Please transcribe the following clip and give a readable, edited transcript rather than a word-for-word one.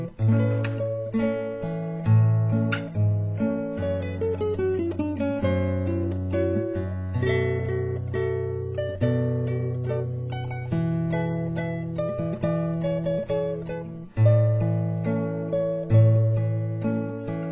(no speech)